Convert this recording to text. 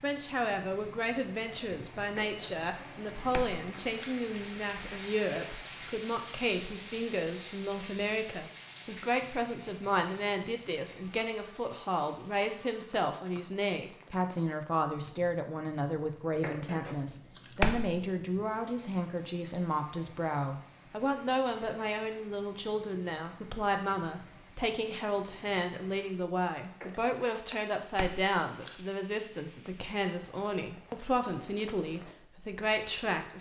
French, however, were great adventurers by nature, and Napoleon, changing the map of Europe, could not keep his fingers from North America. With great presence of mind, the man did this, and getting a foothold, raised himself on his knee. Patsy and her father stared at one another with grave intentness. Then the Major drew out his handkerchief and mopped his brow. "I want no one but my own little children now," replied Mama, taking Harold's hand and leading the way. The boat would have turned upside down but for the resistance of the canvas awning. A province in Italy, with a great tract of